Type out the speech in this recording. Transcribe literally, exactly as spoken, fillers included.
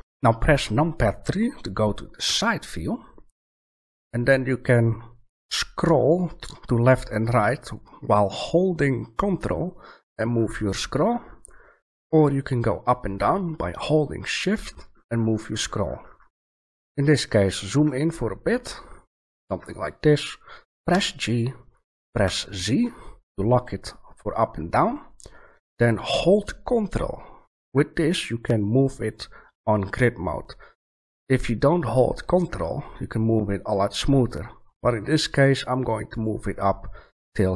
Now press numpad three to go to the side view, and then you can scroll to left and right while holding Control and move your scroll, or you can go up and down by holding Shift and move your scroll. In this case, zoom in for a bit, something like this, press G, press Z to lock it for up and down, then hold Control. With this you can move it on grid mode. If you don't hold Control, you can move it a lot smoother. But in this case, I'm going to move it up till